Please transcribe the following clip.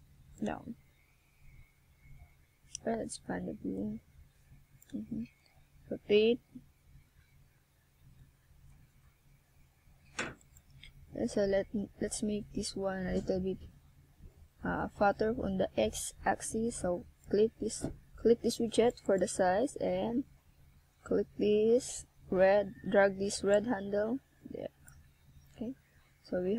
down, where it's going to be. Rotate. So let's make this one a little bit fatter on the x-axis. So click this widget for the size, and click this red, drag this red handle there. Okay, so we